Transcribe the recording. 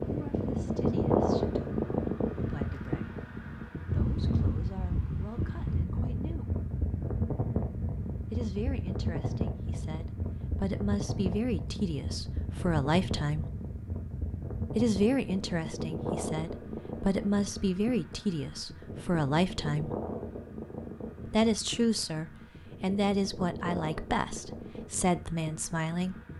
more fastidious to Blandy Bray. Those clothes are well cut and quite new. It is very interesting, he said, but it must be very tedious for a lifetime. It is very interesting, he said, but it must be very tedious for a lifetime. That is true, sir, and that is what I like best, said the man, smiling.